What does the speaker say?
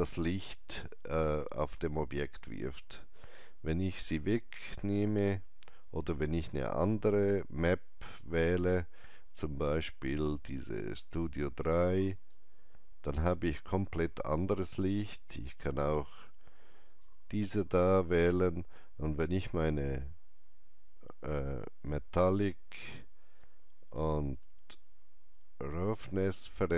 das Licht auf dem Objekt wirft. Wenn ich sie wegnehme oder wenn ich eine andere Map wähle, zum Beispiel diese Studio 3, dann habe ich komplett anderes Licht. Ich kann auch diese da wählen, und wenn ich meine Metallic und Roughness verändere,